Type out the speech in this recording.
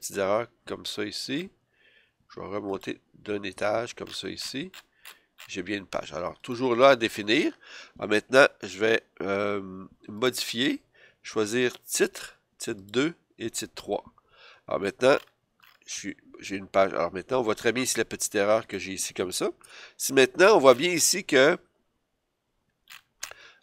petites erreurs comme ça ici. Je vais remonter d'un étage comme ça ici. J'ai bien une page. Alors, toujours là à définir. Alors, maintenant, je vais modifier, choisir titre, titre 2 et titre 3. Alors maintenant, j'ai une page. Alors maintenant, on voit très bien ici la petite erreur que j'ai ici comme ça. Si maintenant, on voit bien ici que